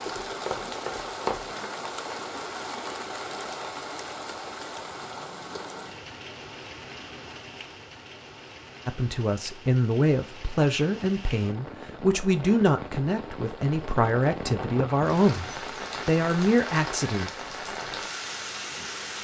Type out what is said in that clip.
Happen to us in the way of pleasure and pain which we do not connect with any prior activity of our own. They are mere accidents.